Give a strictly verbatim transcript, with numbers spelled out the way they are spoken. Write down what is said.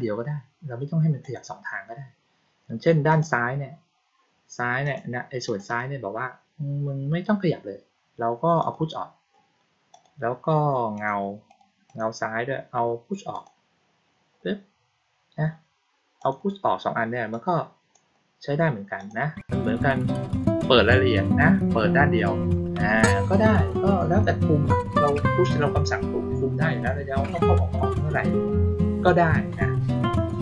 เดียวก็ได้เราไม่ต้องให้มันขยับสองทางก็ได้อย่างเช่นด้านซ้ายเนี่ยซ้ายเนี่ยนะไอ้ส่วนซ้ายเนี่ยบอกว่ามึงไม่ต้องขยับเลยเราก็เอา push ออกแล้วก็เงาเงาซ้ายด้วยเอา push ออกปึ๊บนะเอา push ออกสองอันเนี่ยมันก็ใช้ได้เหมือนกันนะเหมือนกันเปิดรายละเอียดนะเปิดด้านเดียวอ่าก็ได้ก็แล้วแต่คุมเรา push เราคำสั่งคุมได้แล้วเราจะเอาเข้าออกเมื่อไหร่ก็ได้นะ